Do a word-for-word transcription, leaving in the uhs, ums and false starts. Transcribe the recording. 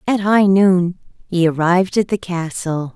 At high noon, he arrived at the castle.